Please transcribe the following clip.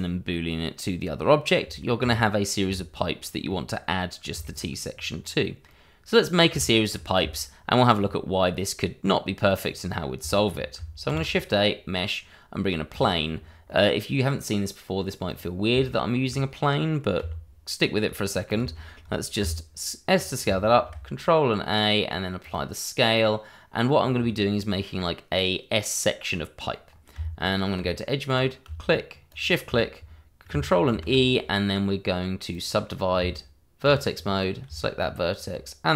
and boolean it to the other object, you're going to have a series of pipes that you want to add just the T section to. So let's make a series of pipes, and we'll have a look at why this could not be perfect and how we'd solve it. So I'm going to Shift A, Mesh, and bring in a plane. If you haven't seen this before, this might feel weird that I'm using a plane, but stick with it for a second. Let's just S to scale that up, Control and A, and then apply the scale. And what I'm going to be doing is making like a S section of pipe. And I'm going to go to Edge Mode, click, Shift click, Control and E, and then we're going to subdivide, Vertex Mode, select that vertex, and